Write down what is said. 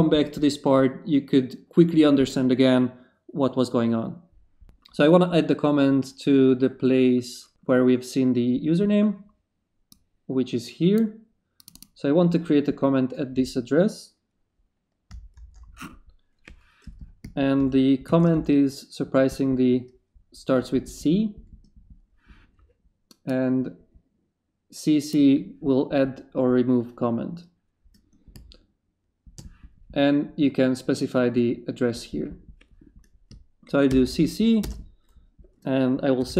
come back to this part, you could quickly understand again what was going on. So I want to add the comment to the place where we've seen the username, which is here. So I want to create a comment at this address. And the comment is surprisingly starts with C. And CC will add or remove comment. And you can specify the address here. So I do CC and I will say